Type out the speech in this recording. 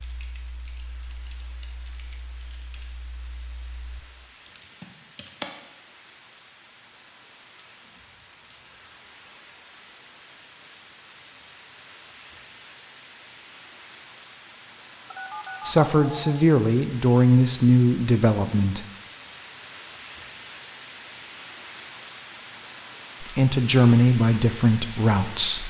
suffered severely during this new development. Into Germany by different routes.